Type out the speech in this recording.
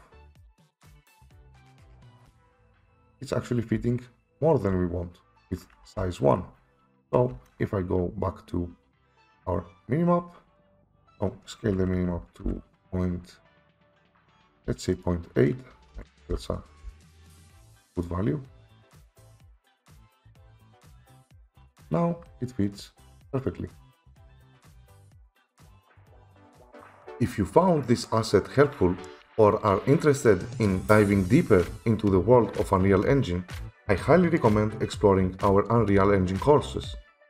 it's actually fitting more than we want with size 1. So if I go back to our minimap, scale the minimap to let's say 0.8, that's a good value. Now it fits perfectly. If you found this asset helpful or are interested in diving deeper into the world of Unreal Engine, I highly recommend exploring our Unreal Engine courses.